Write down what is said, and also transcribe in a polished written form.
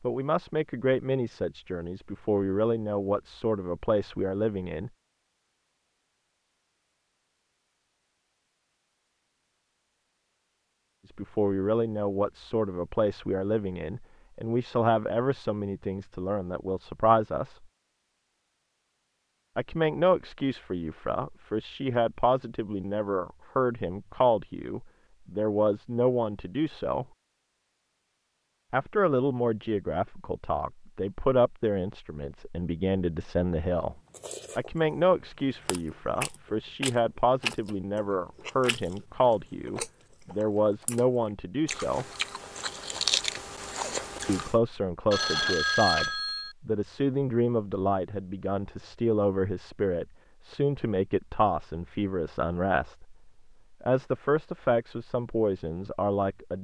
But we must make a great many such journeys before we really know what sort of a place we are living in. And we shall have ever so many things to learn that will surprise us. I can make no excuse for Euphra, for she had positively never heard him called Hugh. There was no one to do so. After a little more geographical talk, they put up their instruments and began to descend the hill. I can make no excuse for Euphra, for she had positively never heard him called Hugh. There was no one to do so. He drew closer and closer to his side, that a soothing dream of delight had begun to steal over his spirit, soon to make it toss in feverish unrest. As the first effects of some poisons are like a